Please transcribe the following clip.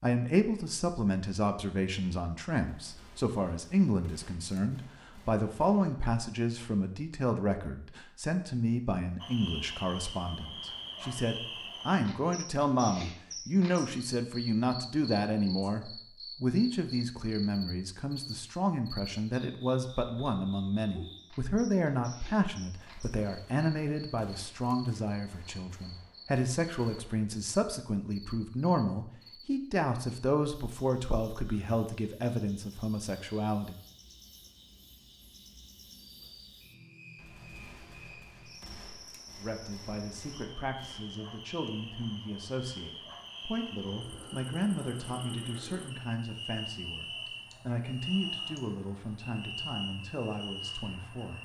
I am able to supplement his observations on tramps, so far as England is concerned, by the following passages from a detailed record sent to me by an English correspondent. She said, "I am going to tell Mommy. You know she said for you not to do that anymore." With each of these clear memories comes the strong impression that it was but one among many. With her they are not passionate, but they are animated by the strong desire for children. Had his sexual experiences subsequently proved normal, he doubts if those before 12 could be held to give evidence of homosexuality. Directed by the secret practices of the children with whom he associated. Quite little, my grandmother taught me to do certain kinds of fancy work, and I continued to do a little from time to time until I was 24.